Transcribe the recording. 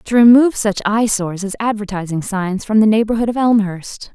to remove such eyesores as advertising signs from the neighborhood of Elmhurst.